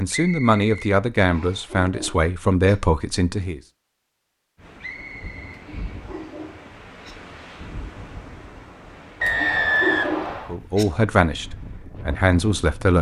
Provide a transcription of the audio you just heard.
and soon the money of the other gamblers found its way from their pockets into his. All had vanished, and Hans was left alone.